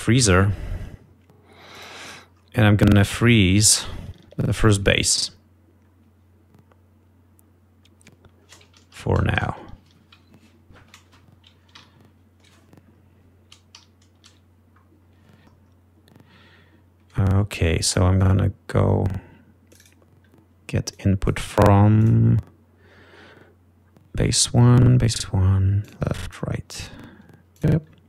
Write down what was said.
freezer. And I'm gonna freeze the first base. For now. Okay, so I'm gonna go get input from base 1, left, right. Yep,